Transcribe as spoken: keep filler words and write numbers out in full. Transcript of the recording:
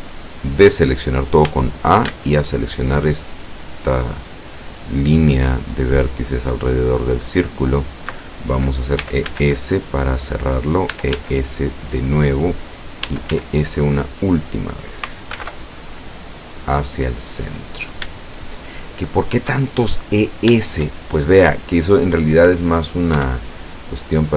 deseleccionar todo con A y a seleccionar esta línea de vértices alrededor del círculo. Vamos a hacer E S para cerrarlo, E S de nuevo y E S una última vez hacia el centro. ¿Que por qué tantos E S? Pues vea que eso en realidad es más una cuestión para